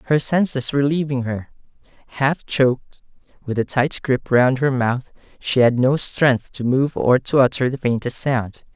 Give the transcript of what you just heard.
her senses were leaving her. Half choked, with a tight grip round her mouth, she had no strength to move or to utter the faintest sound.